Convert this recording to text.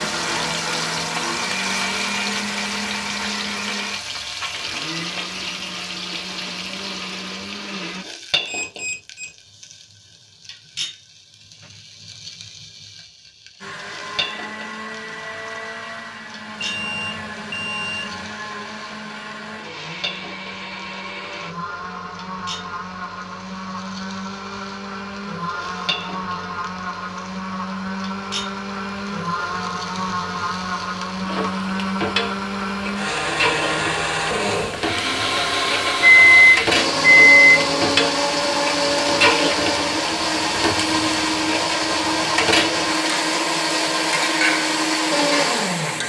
(no speech)